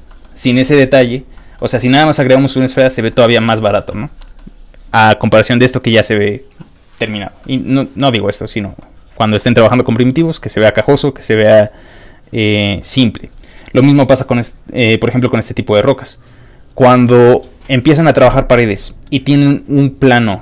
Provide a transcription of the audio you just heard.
sin ese detalle, o sea, si nada más agregamos una esfera, se ve todavía más barato, ¿no? A comparación de esto que ya se ve terminado. Y no digo esto, sino cuando estén trabajando con primitivos, que se vea cajoso, que se vea simple. Lo mismo pasa con por ejemplo con este tipo de rocas. Cuando empiezan a trabajar paredes y tienen un plano